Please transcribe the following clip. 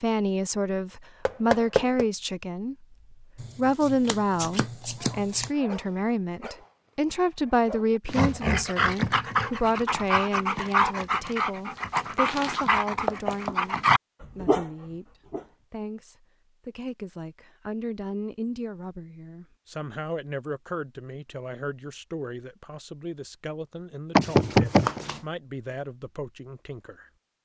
Fanny, a sort of Mother Carey's chicken, revelled in the row and screamed her merriment, interrupted by the reappearance of the servant, who brought a tray and began to lay the table. They crossed the hall to the drawing room. Nothing to eat. Thanks. The cake is like underdone India rubber here. Somehow it never occurred to me till I heard your story that possibly the skeleton in the chalk pit might be that of the poaching tinker.